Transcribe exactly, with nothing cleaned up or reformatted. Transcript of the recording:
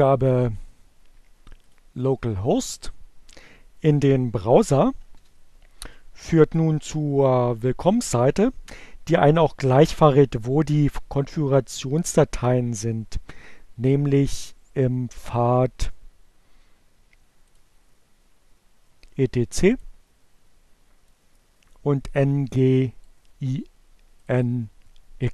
Aufgabe localhost in den Browser führt nun zur Willkommensseite, die einen auch gleich verrät, wo die Konfigurationsdateien sind, nämlich im Pfad etc und ngix.